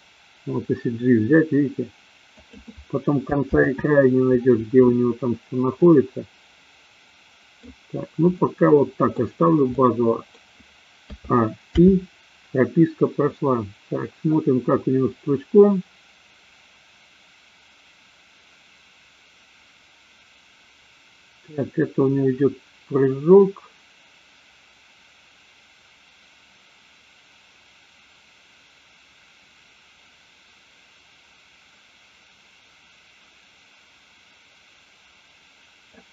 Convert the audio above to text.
Вот если G взять, видите, потом конца и края не найдешь, где у него там что находится. Так, ну пока вот так оставлю базово. И прописка прошла. Так, смотрим, как у него с стручком. Так, это у него идет прыжок.